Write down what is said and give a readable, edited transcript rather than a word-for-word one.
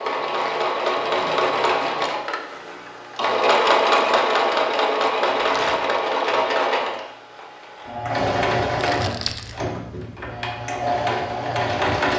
(no speech)